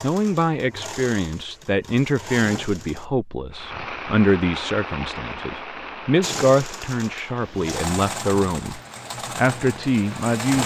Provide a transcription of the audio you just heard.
Knowing by experience that interference would be hopeless under these circumstances, Miss Garth turned sharply and left the room. After tea, my views